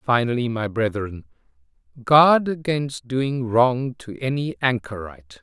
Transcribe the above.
Finally, my brethren, guard against doing wrong to any anchorite.